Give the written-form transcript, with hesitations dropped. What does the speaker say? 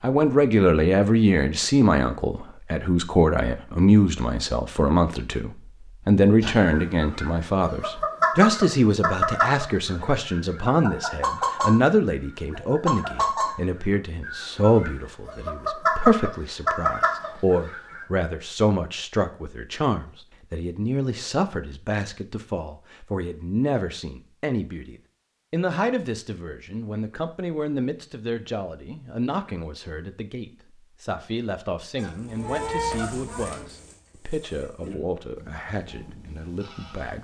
I went regularly every year to see my uncle, at whose court I amused myself for a month or two, and then returned again to my father's. Just as he was about to ask her some questions upon this head, another lady came to open the gate, and appeared to him so beautiful that he was perfectly surprised, or rather so much struck with her charms, that he had nearly suffered his basket to fall, for he had never seen any beauty. In the height of this diversion, when the company were in the midst of their jollity, a knocking was heard at the gate. Safie left off singing and went to see who it was. A pitcher of water, a hatchet, and a little bag